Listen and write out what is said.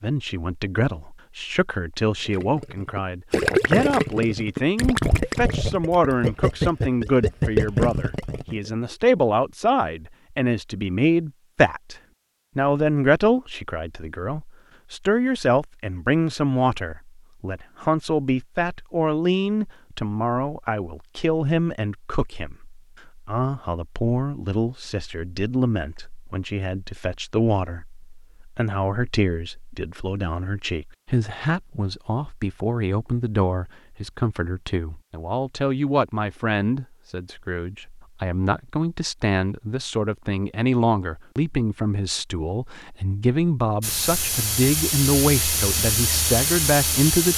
Then she went to Gretel, shook her till she awoke, and cried, "Get up, lazy thing! Fetch some water and cook something good for your brother. He is in the stable outside, and is to be made fat. Now then, Gretel," she cried to the girl, "stir yourself and bring some water. Let Hansel be fat or lean, tomorrow I will kill him and cook him." Ah, how the poor little sister did lament when she had to fetch the water, and how her tears did flow down her cheeks. His hat was off before he opened the door, his comforter too. "Now I'll tell you what, my friend," said Scrooge, "I am not going to stand this sort of thing any longer," leaping from his stool and giving Bob such a dig in the waistcoat that he staggered back into the